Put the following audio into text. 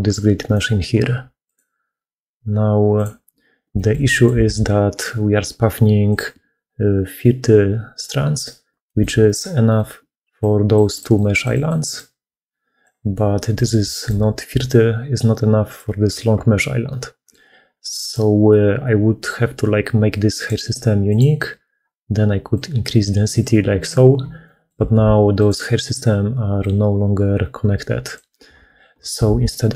this great machine here. Now the issue is that we are spaffing 50 strands, which is enough for those 2 mesh islands, but this is not 50 is not enough for this long mesh island. So I would have to like make this hair system unique, then I could increase density like so, but now those hair systems are no longer connected. So instead